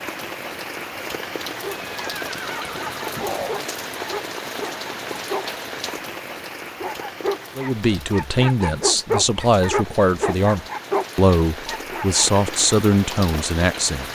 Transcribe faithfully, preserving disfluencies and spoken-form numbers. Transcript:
What would be to obtain thence the supplies required for the army. Low, with soft southern tones and accents,